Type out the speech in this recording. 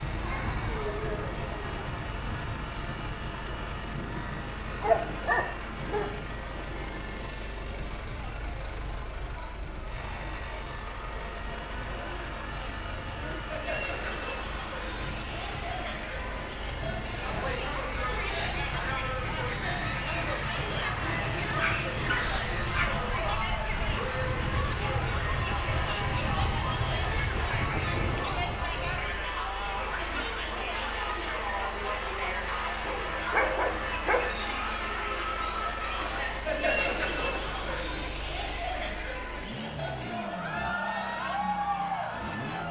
(no speech)